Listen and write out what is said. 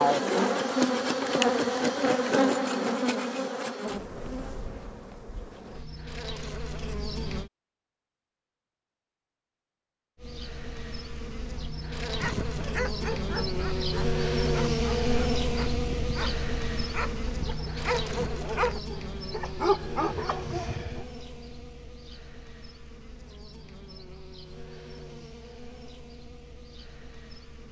(no speech)